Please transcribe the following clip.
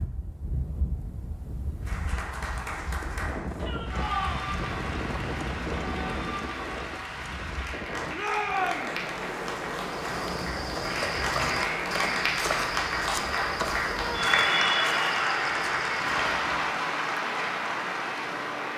(no speech)